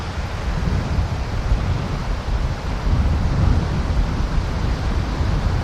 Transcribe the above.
(no speech)